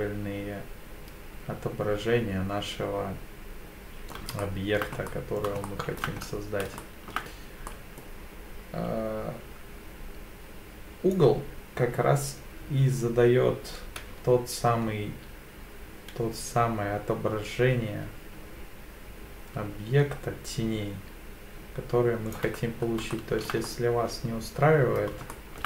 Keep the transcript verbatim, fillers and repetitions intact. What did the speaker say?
отображение нашего объекта, которого мы хотим создать. Угол как раз и задает тот самый, тот самое отображение объекта теней, которые мы хотим получить. То есть, если вас не устраивает